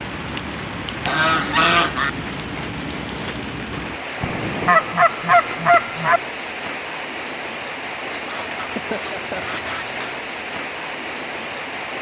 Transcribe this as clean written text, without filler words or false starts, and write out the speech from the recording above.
(no speech)